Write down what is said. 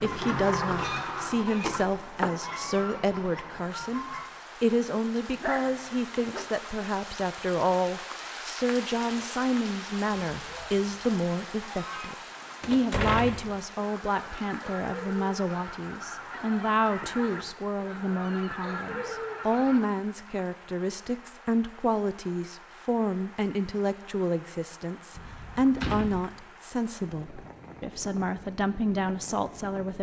If he does not see himself as Sir Edward Carson, it is only because he thinks that perhaps after all Sir John Simon's manner is the more effective. Ye have lied to us, O Black Panther of the Mazawatis, and thou too, Squirrel of the moaning Congos. All man's characteristics and qualities form an intellectual existence and are not sensible. Said Martha, dumping down a salt cellar with